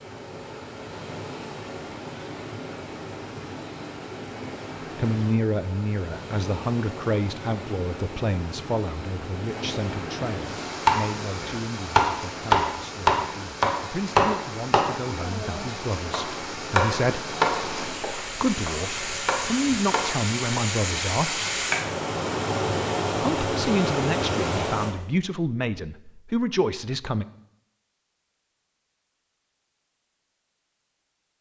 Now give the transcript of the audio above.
Coming nearer and nearer as the hunger-crazed outlaw of the plains followed over the rich-scented trail made by the two Indians with their caribou slowly ahead. The prince did not want to go home without his brothers, and he said, "Good dwarf, can you not tell me where my brothers are?" On passing into the next room he found a beautiful maiden, who rejoiced at his coming.